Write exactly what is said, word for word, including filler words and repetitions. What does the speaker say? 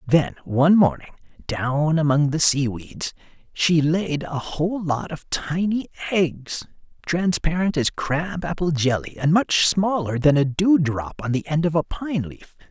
Then, one morning, down among the seaweeds, she laid a whole lot of tiny eggs, transparent as crab-apple jelly and much smaller than a dewdrop on the end of a pine leaf.